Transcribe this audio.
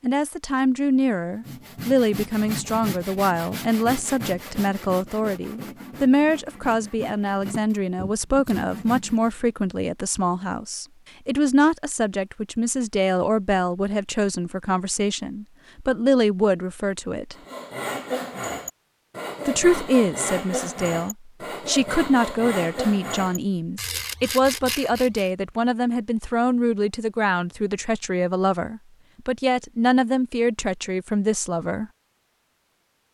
And as the time drew nearer, Lily becoming stronger the while and less subject to medical authority, the marriage of Crosbie and Alexandrina was spoken of much more frequently at the small house. It was not a subject which Mrs. Dale or Bell would have chosen for conversation, but Lily would refer to it. "The truth is," said Mrs. Dale, "she could not go there to meet John Eames. It was but the other day that one of them had been thrown rudely to the ground through the treachery of a lover, but yet none of them feared treachery from this lover.